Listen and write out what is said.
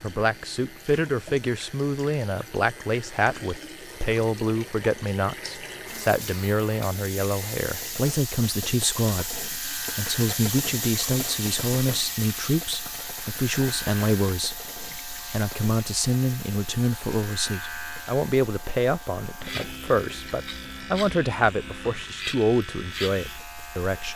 Her black suit fitted her figure smoothly, and a black lace hat with pale blue forget-me-nots sat demurely on her yellow hair. Later comes the chief scribe, and tells me which of the estates of His Holiness need troops, officials, and labourers, and I command to send them in return for a receipt. I won't be able to pay up on it at first, but I want her to have it before she's too old to enjoy it. Direction.